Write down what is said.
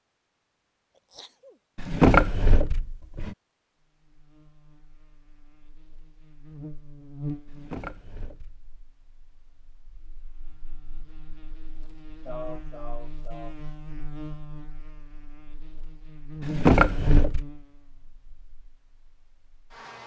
Ciao.